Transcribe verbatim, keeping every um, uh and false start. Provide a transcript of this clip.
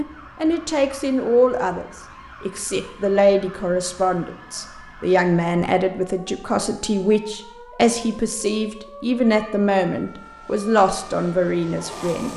and it takes in all others, except the lady correspondents," the young man added with a jocosity which, as he perceived even at the moment, was lost on Verena's friend.